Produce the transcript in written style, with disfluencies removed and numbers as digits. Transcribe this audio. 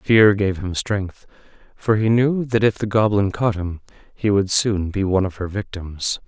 Fear gave him strength, for he knew that if the goblin caught him, he would soon be one of her victims.